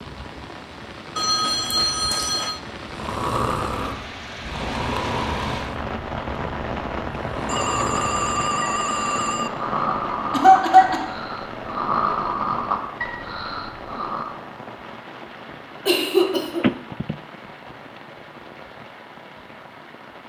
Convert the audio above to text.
(no speech)